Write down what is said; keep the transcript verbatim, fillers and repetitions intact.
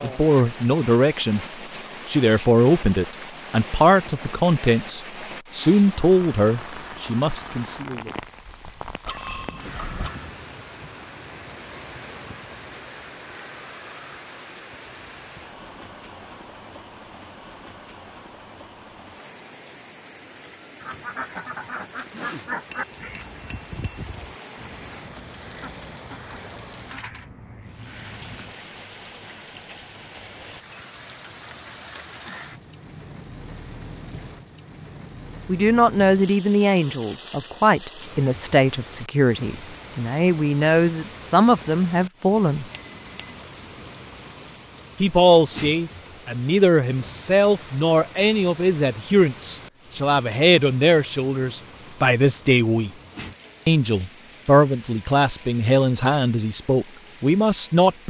bore no direction. She therefore opened it, and part of the contents soon told her she must conceal it. We do not know that even the angels are quite in a state of security. Nay, we know that some of them have fallen. Keep all safe, and neither himself nor any of his adherents shall have a head on their shoulders by this day week. Angel, fervently clasping Helen's hand as he spoke, we must not